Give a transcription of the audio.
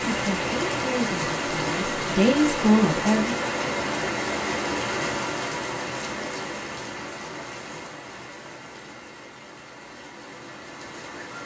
Days full of everything.